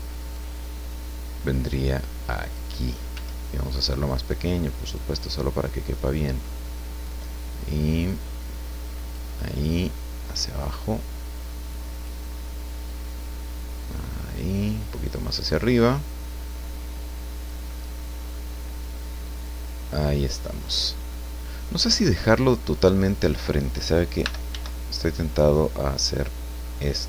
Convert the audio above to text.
vendría aquí. Y vamos a hacerlo más pequeño, por supuesto, solo para que quepa bien. Y ahí hacia abajo, ahí un poquito más hacia arriba. Ahí estamos. No sé si dejarlo totalmente al frente. ¿Sabe qué? Estoy tentado a hacer esto.